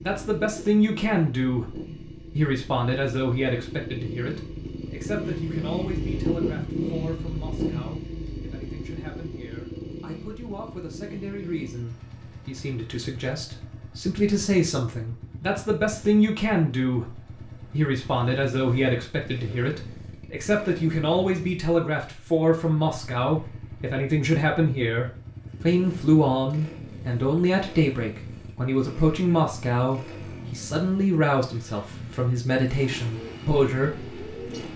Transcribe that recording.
That's the best thing you can do, he responded as though he had expected to hear it. Except that you can always be telegraphed for from Moscow. If anything should happen here, I put you off with a secondary reason, he seemed to suggest. Simply to say something. That's the best thing you can do, he responded as though he had expected to hear it. Except that you can always be telegraphed for from Moscow. If anything should happen here. Plane flew on, and only at daybreak, when he was approaching Moscow, he suddenly roused himself from his meditation. Composure